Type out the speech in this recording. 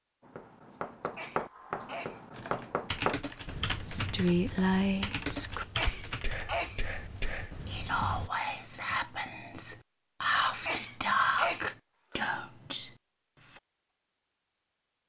Street light. It always happens after dark. Don't